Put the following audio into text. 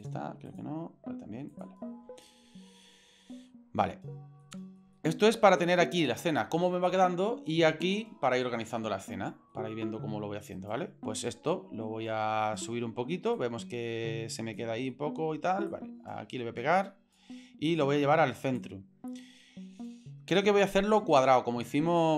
Está, creo que no. Vale, también, vale. Vale. Esto es para tener aquí la escena, cómo me va quedando, y aquí para ir organizando la escena, para ir viendo cómo lo voy haciendo, ¿vale? Pues esto lo voy a subir un poquito, vemos que se me queda ahí un poco y tal, vale. Aquí le voy a pegar y lo voy a llevar al centro. Creo que voy a hacerlo cuadrado, como hicimos